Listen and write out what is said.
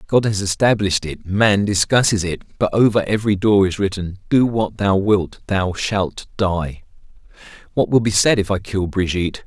God has established it, man discusses it, but over every door is written, "Do what thou wilt, thou shalt die." What will be said if I kill Brigitte?